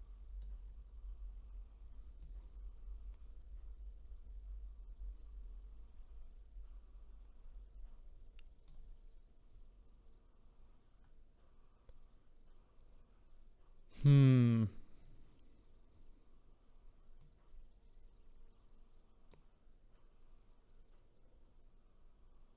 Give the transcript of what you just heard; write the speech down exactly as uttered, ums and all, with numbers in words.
Hm.